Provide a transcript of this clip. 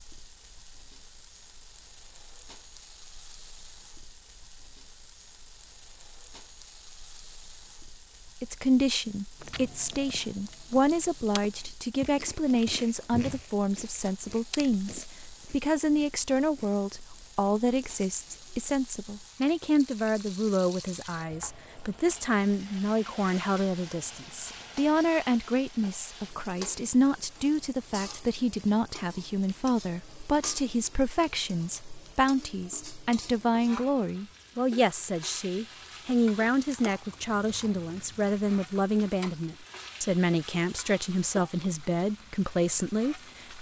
Its condition, its station, one is obliged to give explanations under the forms of sensible things, because in the external world all that exists is sensible. Manikant devoured the rouleau with his eyes, but this time Malicorne held it at a distance. The honor and greatness of Christ is not due to the fact that he did not have a human father, but to his perfections, bounties, and divine glory. Well, yes, said she, hanging round his neck with childish indolence rather than with loving abandonment, said Manicamp, stretching himself in his bed complacently.